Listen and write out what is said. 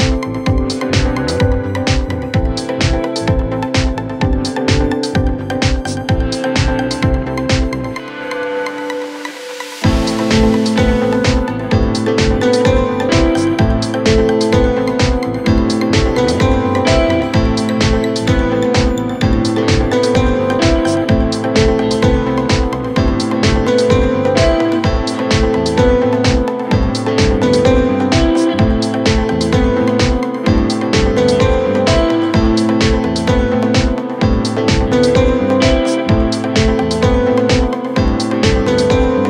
(no speech)